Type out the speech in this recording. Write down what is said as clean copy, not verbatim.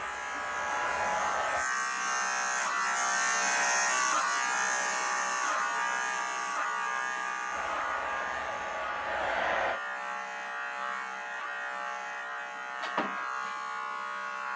(no speech)